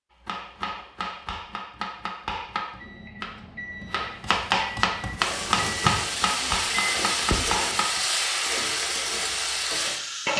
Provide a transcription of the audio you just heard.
(no speech)